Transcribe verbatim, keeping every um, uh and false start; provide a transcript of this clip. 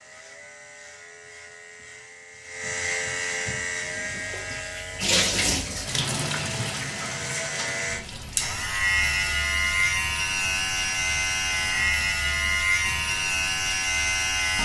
(no speech)